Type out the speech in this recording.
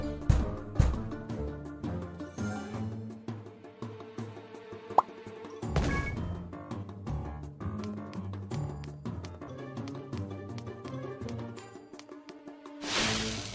(no speech)